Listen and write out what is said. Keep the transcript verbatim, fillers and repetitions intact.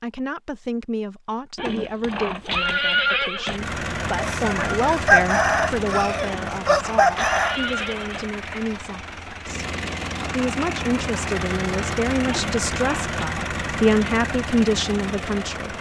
I cannot bethink me of aught that he ever did for my gratification, but for my welfare, for the welfare of us all, he was willing to make any sacrifice. He was much interested in, and was very much distressed by, the unhappy condition of the country,